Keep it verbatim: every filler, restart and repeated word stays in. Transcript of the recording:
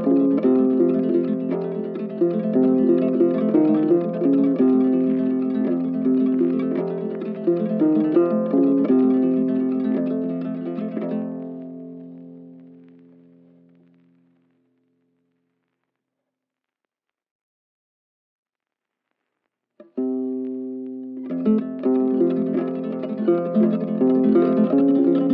(no speech)